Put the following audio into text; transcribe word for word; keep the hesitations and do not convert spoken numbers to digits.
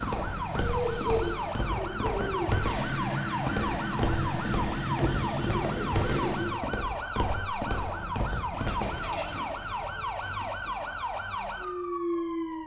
(no speech)